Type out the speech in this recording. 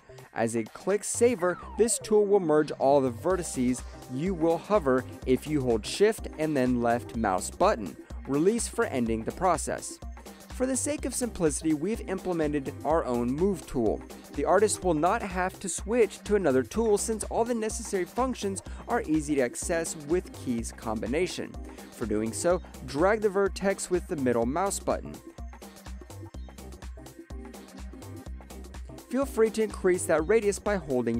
As a quick saver, this tool will merge all the vertices. You will hover if you hold Shift and then left mouse button. Release for ending the process. For the sake of simplicity, we've implemented our own Move tool. The artist will not have to switch to another tool since all the necessary functions are easy to access with keys combination. For doing so, drag the vertex with the middle mouse button. Feel free to increase that radius by holding